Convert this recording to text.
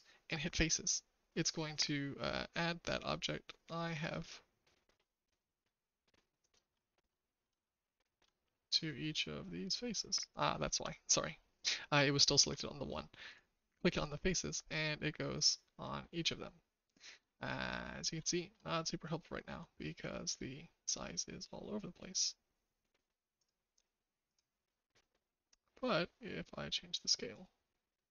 and hit faces. It's going to add that object I have to each of these faces. That's why, sorry. It was still selected on the one. Click on the faces and it goes on each of them. As you can see, not super helpful right now because the size is all over the place. But if I change the scale,